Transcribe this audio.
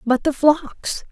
but the flocks.